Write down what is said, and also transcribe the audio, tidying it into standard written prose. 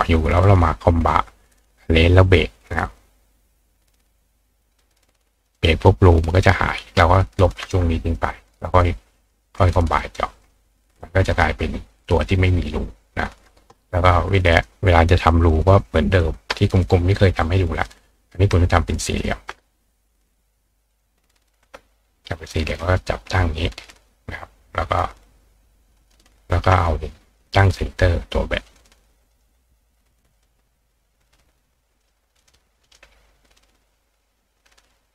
อยู่แล้วเรามาคอมบะเลนแล้วเบรกนะครับเบรกปุ๊บรูมันก็จะหายเราก็ลบช่วงนี้ทิ้งไปแล้วค่อยคอมบะเจาะมันก็จะกลายเป็นตัวที่ไม่มีรูนะแล้วก็เวลาจะทำรูก็เหมือนเดิมที่กลมๆที่เคยทำให้ดูละอันนี้คุณจะทำเป็นสี่เหลี่ยมจับเป็นสี่เหลี่ยมก็จับตั้งนี้นะครับแล้วก็เอาตั้งเซนเตอร์ตัวแบบ